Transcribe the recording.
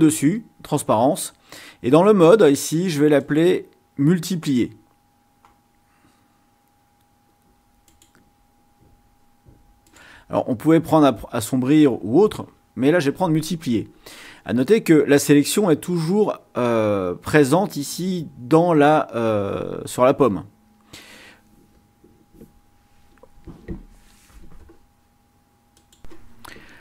dessus, transparence. Et dans le mode, ici, je vais l'appeler multiplier. Alors, on pouvait prendre assombrir ou autre, mais là, je vais prendre multiplier. À noter que la sélection est toujours présente ici dans sur la pomme.